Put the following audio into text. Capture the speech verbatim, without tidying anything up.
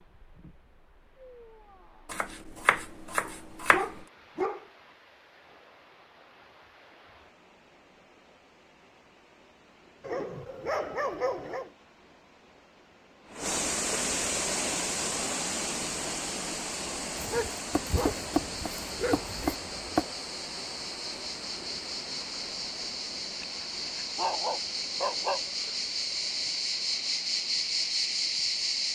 Oh, oh, oh, oh.